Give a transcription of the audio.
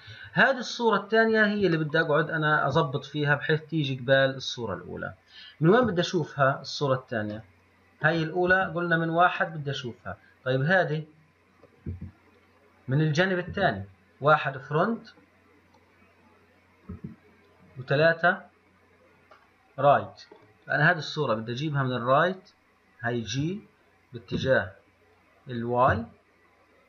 هذه الصورة الثانية هي اللي بدي أقعد أنا أضبط فيها بحيث تيجي قبال الصورة الأولى. من وين بدي أشوفها الصورة الثانية؟ هاي الأولى قلنا من 1 بدي أشوفها. طيب هذه من الجانب الثاني 1 فرونت و3 رايت. أنا هذه الصورة بدي أجيبها من الرايت، هاي جي باتجاه الواي